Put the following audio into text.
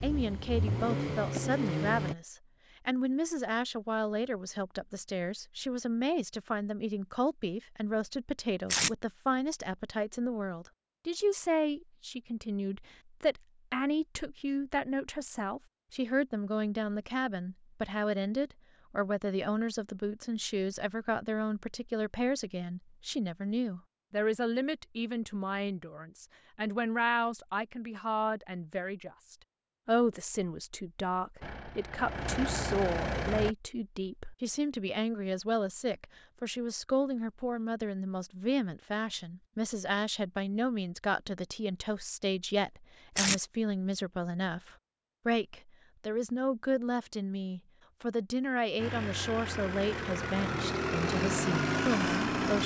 Amy and Katy both felt suddenly ravenous, and when Mrs. Ashe a while later was helped up the stairs, she was amazed to find them eating cold beef and roasted potatoes with the finest appetites in the world. "Did you say," she continued, "that Annie took you that note herself?" She heard them going down the cabin, but how it ended, or whether the owners of the boots and shoes ever got their own particular pairs again, she never knew. "There is a limit even to my endurance, and when roused I can be hard and very just. Oh, the sin was too dark. It cut too sore. It lay too deep." She seemed to be angry as well as sick, for she was scolding her poor mother in the most vehement fashion. Mrs. Ashe had by no means got to the tea and toast stage yet, and was feeling miserable enough. "Rake, there is no good left in me, for the dinner I ate on the shore so late has vanished into the sea." Though